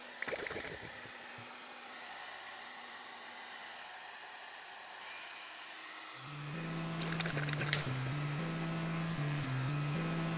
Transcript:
(no speech)